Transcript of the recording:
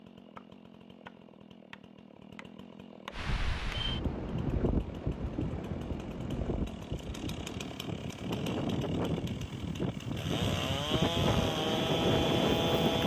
(no speech)